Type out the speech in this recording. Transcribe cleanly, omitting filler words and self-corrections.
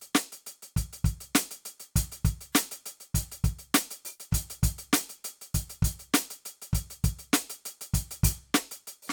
(no speech)